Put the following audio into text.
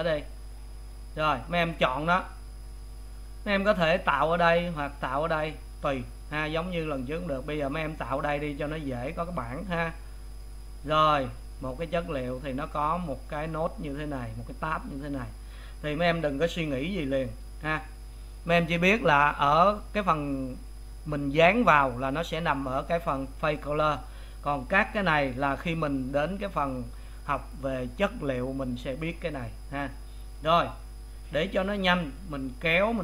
ở đây. Rồi mấy em chọn đó, mấy em có thể tạo ở đây hoặc tạo ở đây tùy ha, giống như lần trước cũng được. Bây giờ mấy em tạo ở đây đi cho nó dễ có cái bảng ha. Rồi một cái chất liệu thì nó có một cái nốt như thế này, một cái tab như thế này, thì mấy em đừng có suy nghĩ gì liền ha. Mấy em chỉ biết là ở cái phần mình dán vào là nó sẽ nằm ở cái phần fade color, còn các cái này là khi mình đến cái phần học về chất liệu mình sẽ biết cái này ha. Rồi để cho nó nhanh mình kéo